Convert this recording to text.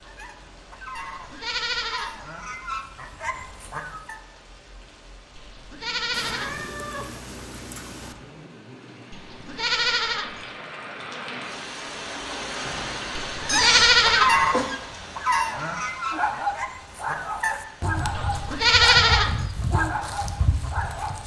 (no speech)